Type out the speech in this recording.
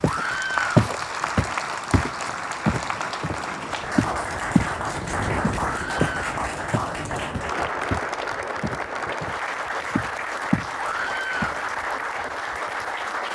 (no speech)